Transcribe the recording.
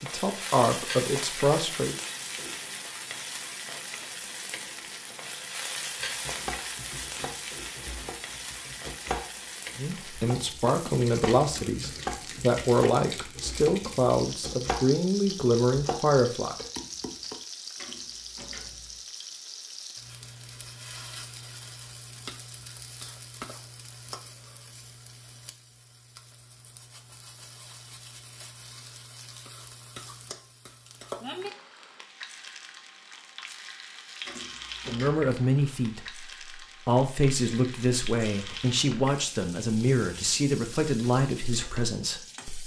the top arc of its prostrate. And sparkling nebulosities that were like still clouds of greenly glimmering firefly. The murmur of many feet. All faces looked this way, and she watched them as a mirror to see the reflected light of his presence.